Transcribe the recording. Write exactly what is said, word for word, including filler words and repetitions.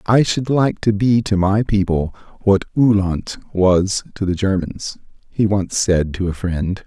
I should like to be to my people what Uhland was to the Germans, he once said to a friend.